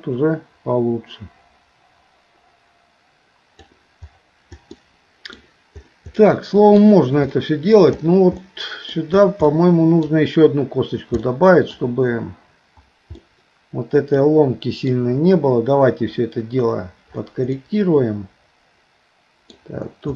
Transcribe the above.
уже получше. Так, словом, можно это все делать. Ну вот сюда, по-моему, нужно еще одну косточку добавить, чтобы вот этой ломки сильной не было. Давайте все это дело подкорректируем. Так, тут